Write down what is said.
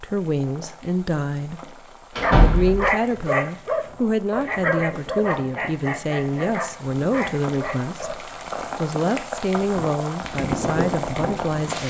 her wings and died. The green caterpillar, who had not had the opportunity of even saying yes or no to the request, was left standing alone by the side of the butterfly's egg.